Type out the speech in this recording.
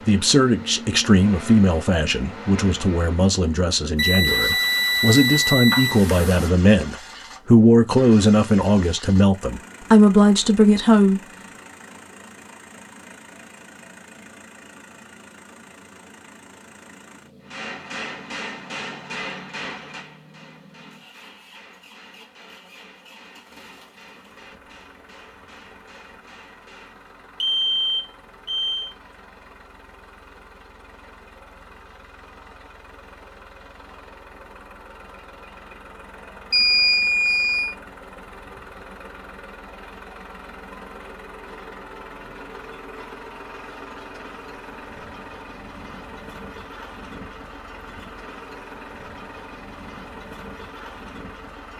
The absurd extreme of female fashion, which was to wear muslin dresses in January, was at this time equal by that of the men, who wore clothes enough in August to melt them. I'm obliged to bring it home.